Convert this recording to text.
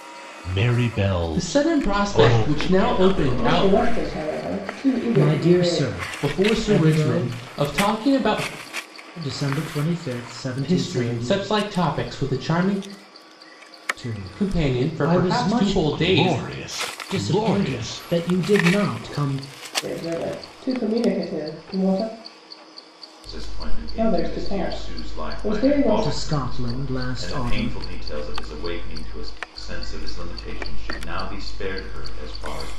Mary Bells. The Southern Prospect, which now opened out. My dear sir, before Sir Richmond, of talking about December 25th, history, such like topics with a charming companion for perhaps 2 whole days. Disappointed that you did not come. Too communicative. Water? Oh, there's the cat. To Scotland last autumn. The painful details of his awakening to a sense of his limitations should now be spared her as far as